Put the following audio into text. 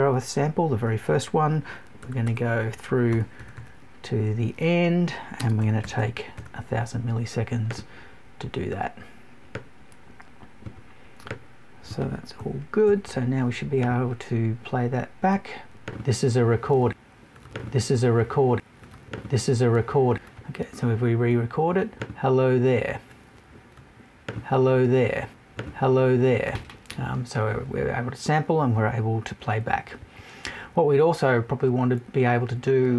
with sample, the very first one. We're going to go through to the end, and we're going to take 1000 milliseconds to do that. So that's all good. So now we should be able to play that back. This is a record. This is a record. This is a record. Okay, so if we re-record it, hello there. Hello there. Hello there. So we're able to sample and we're able to play back. What we'd also probably want to be able to do